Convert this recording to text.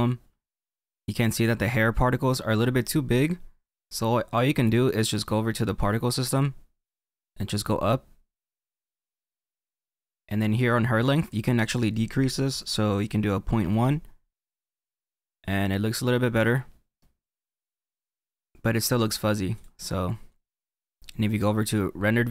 you can see that the hair particles are a little bit too big. So all you can do is just go over to the particle system and just go up. And then here on her length, you can actually decrease this. So you can do a 0.1 and it looks a little bit better, but it still looks fuzzy. So, and if you go over to rendered